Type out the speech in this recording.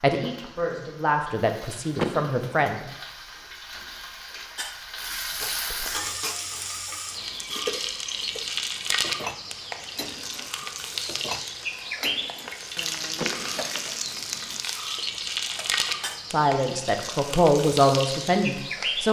At each burst of laughter that proceeded from her friend, silence that Cropole was almost offended.